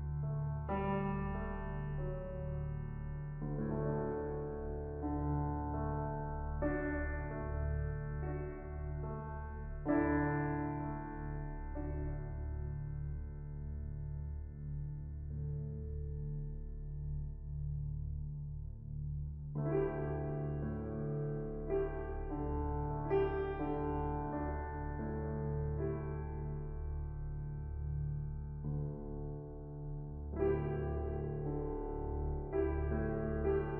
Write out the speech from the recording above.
(no speech)